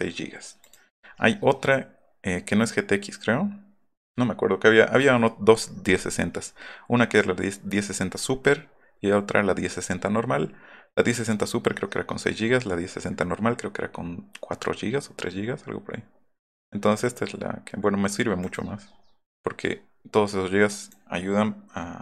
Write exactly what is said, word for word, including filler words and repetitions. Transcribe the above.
seis gigas. Hay otra eh, que no es G T X, creo. No me acuerdo, que había, había uno, dos diez sesenta. Una que es la diez sesenta Super y otra la diez sesenta normal. La diez sesenta Super creo que era con seis gigas, la diez sesenta normal creo que era con cuatro gigas o tres gigas, algo por ahí. Entonces esta es la que, bueno, me sirve mucho más, porque todos esos gigas ayudan a